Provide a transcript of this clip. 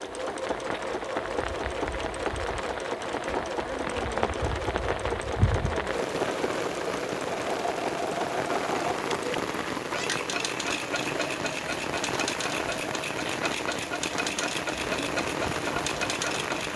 (no speech)